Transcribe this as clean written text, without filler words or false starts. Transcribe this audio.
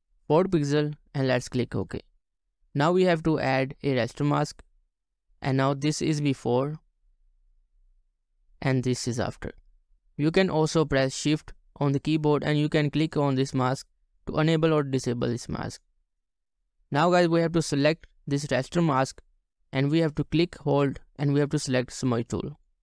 4 pixel and let's click OK. Now we have to add a raster mask, and now this is before and this is after. You can also press Shift on the keyboard and you can click on this mask to enable or disable this mask. Now guys, we have to select this raster mask and we have to click, hold, and we have to select Smudge tool.